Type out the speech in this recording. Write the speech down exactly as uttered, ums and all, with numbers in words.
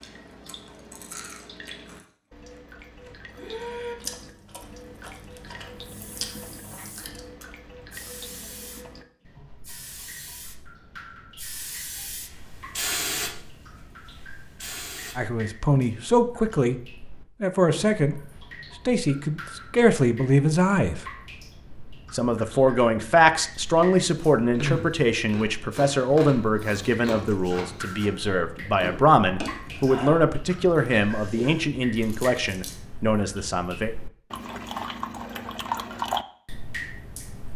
Activates Pony so quickly that for a second, Stacy could scarcely believe his eyes. Some of the foregoing facts strongly support an interpretation which Professor Oldenburg has given of the rules to be observed by a Brahmin who would learn a particular hymn of the ancient Indian collection known as the Samaveda.